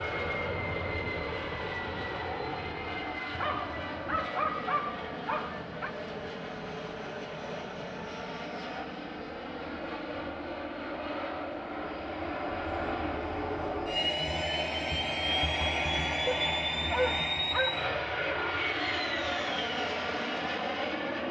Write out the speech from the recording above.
(no speech)